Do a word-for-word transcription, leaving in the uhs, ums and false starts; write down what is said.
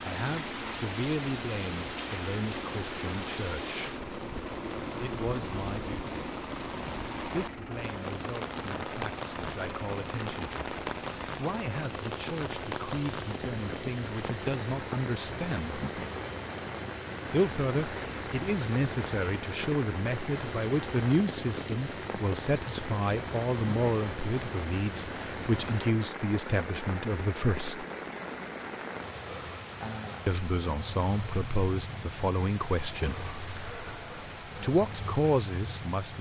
I have severely blamed the Roman Christian Church. It was my duty. This blame results from the facts which I call attention to. Why has the Church decreed concerning things which it does not understand? Still further, it is necessary to show the method by which the new system will satisfy all the moral and political needs which induced the establishment of the first. Besançon proposed the following question: to what causes must